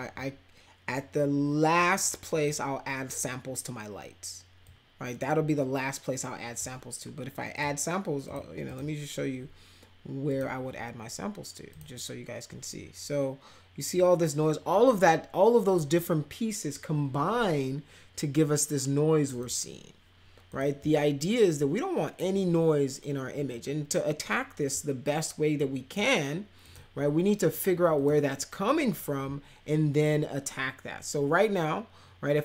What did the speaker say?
at the last place I'll add samples to my lights. Right, that'll be the last place I'll add samples to. But if I add samples, you know, let me just show you where I would add my samples to, just so you guys can see. So you see all this noise, all of those different pieces combine to give us this noise we're seeing, right? The idea is that we don't want any noise in our image, and to attack this the best way that we can, right, we need to figure out where that's coming from and then attack that. So right now, right,